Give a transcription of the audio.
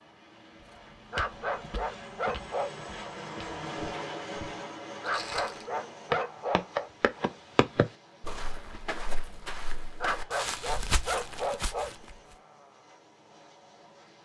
(no speech)